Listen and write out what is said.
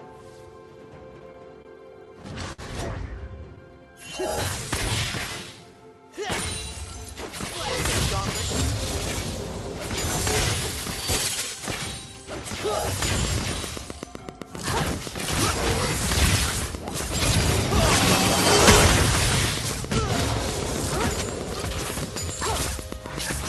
(no speech)